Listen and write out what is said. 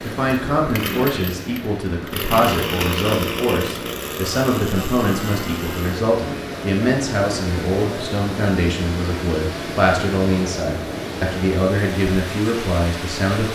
Find component forces equal to the composite or resultant force. The sum of the components must equal the resultant. The immense house in the old stone foundation was of wood, plastered only inside. After the elder had given a few replies, the sound of